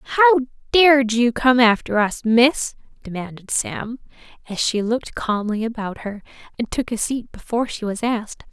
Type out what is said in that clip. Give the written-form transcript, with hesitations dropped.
"How dared you come after us, miss?" demanded Sam, as she looked calmly about her and took a seat before she was asked.